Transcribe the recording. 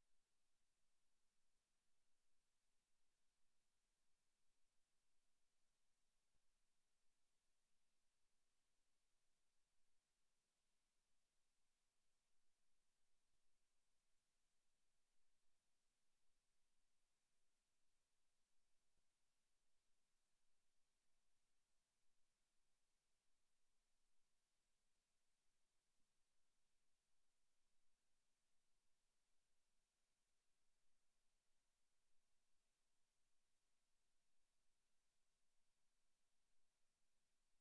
(no speech)